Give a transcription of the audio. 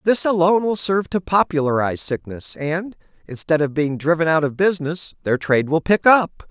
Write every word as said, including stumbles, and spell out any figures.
This alone will serve to popularize sickness, and instead of being driven out of business, their trade will pick up.